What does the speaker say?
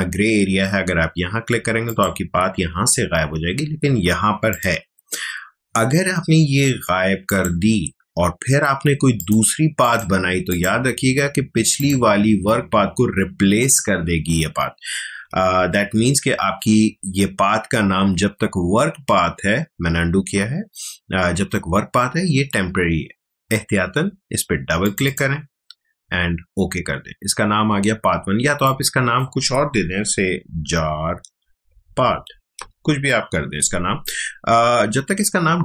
Grey area है, अगर आप यहाँ क्लिक करेंगे तो आपकी पाथ यहाँ से गायब हो जाएगी, लेकिन यहाँ पर है। अगर आपने ये गायब कर दी और फिर आपने कोई दूसरी पाथ बनाई तो याद रखिएगा कि पिछली वाली वर्क पाथ को रिप्लेस कर देगी ये पाथ। दैट मीन्स कि आपकी ये पाथ का नाम जब तक वर्क पाथ है, मैंने अंडू किया है, जब तक वर्क पाथ है ये टेम्परेरी है। एहतियातन इस पर डबल क्लिक करें एंड ओके कर दें। इसका नाम आ गया पाथ 1, या तो आप इसका नाम कुछ और दे दें, से जार पाथ, कुछ भी आप कर दें इसका नाम। जब तक इसका नाम